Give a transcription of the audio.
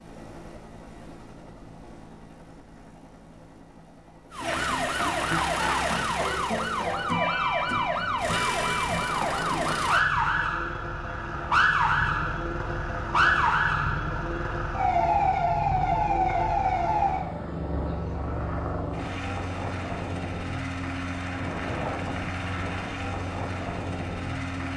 (no speech)